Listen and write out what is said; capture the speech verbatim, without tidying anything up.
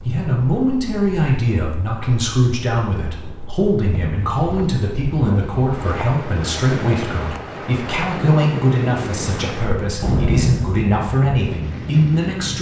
He had a momentary idea of knocking Scrooge down with it, holding him and calling to the people in the court for help and a straight waistcoat. If calico ain't good enough for such a purpose, it isn't good enough for anything. In the next